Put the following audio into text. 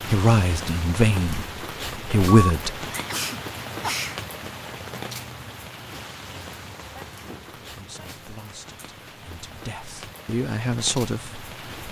He writhed in vain. He withered. Himself blasted into death. I have a sort of